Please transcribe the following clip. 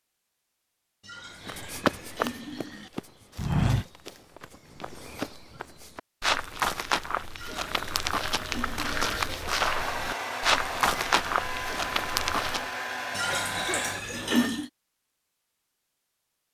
(no speech)